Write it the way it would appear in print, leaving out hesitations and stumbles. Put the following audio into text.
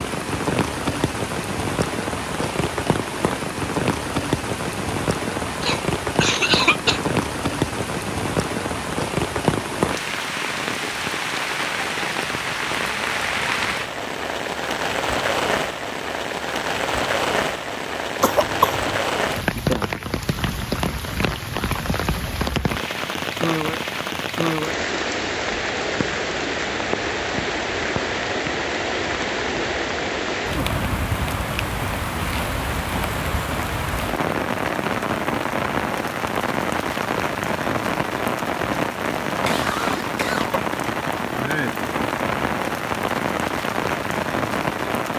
(no speech)